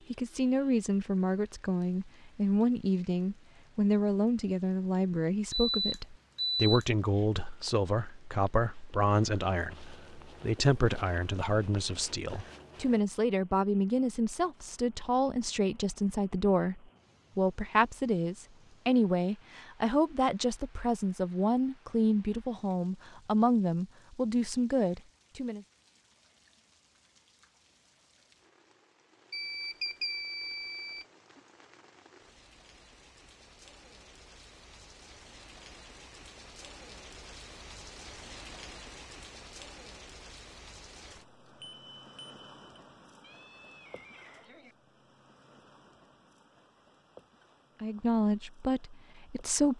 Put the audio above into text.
He could see no reason for Margaret's going, and one evening, when they were alone together in the library, he spoke of it. They worked in gold, silver, copper, bronze, and iron. They tempered iron to the hardness of steel. 2 minutes later, Bobby McGinnis himself stood tall and straight just inside the door. Well, perhaps it is. Anyway, I hope that just the presence of one clean, beautiful home among them will do some good. 2 minutes. I acknowledge, but it's so